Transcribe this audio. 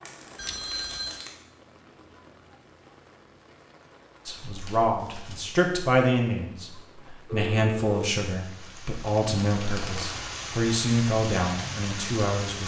Was robbed and stripped by the Indians, and a handful of sugar, but all to no purpose, for he soon fell down, and in 2 hours was